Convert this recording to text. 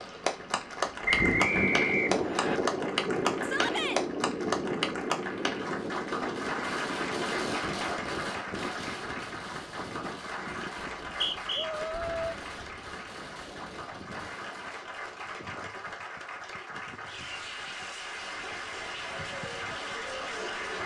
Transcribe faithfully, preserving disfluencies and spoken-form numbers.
(no speech)